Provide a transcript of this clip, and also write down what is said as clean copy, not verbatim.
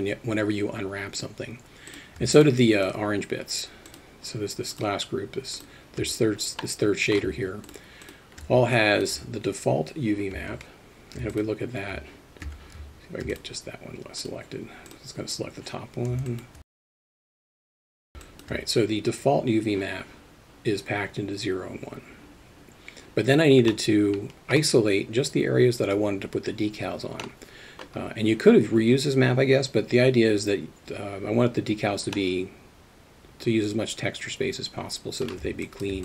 whenever you unwrap something. And so did the orange bits. So this last group, this third shader here, all has the default UV map. And if we look at that, see if I can get just that one selected. It's going to select the top one. All right, so the default UV map is packed into 0 and 1. But then I needed to isolate just the areas that I wanted to put the decals on. And you could have reused this map, I guess, but the idea is that I wanted the decals to use as much texture space as possible so that they'd be clean